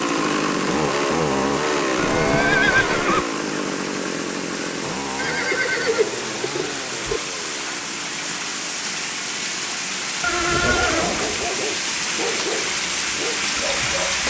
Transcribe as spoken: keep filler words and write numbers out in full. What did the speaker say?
(no speech)